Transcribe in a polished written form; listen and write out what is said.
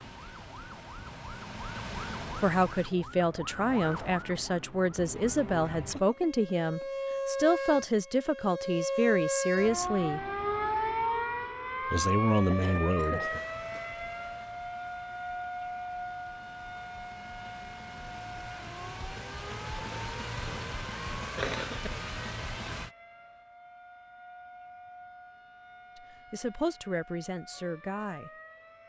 For how could he fail to triumph after such words as Isabel had spoken to him, still felt his difficulties very seriously. As they were on the main road, is supposed to represent Sir Guy.